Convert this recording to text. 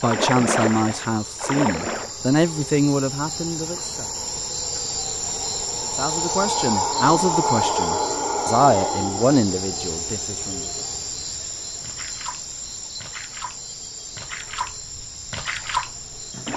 by chance I might have seen it, then everything would have happened of itself. It's out of the question. Out of the question. Desire in one individual differs from the other.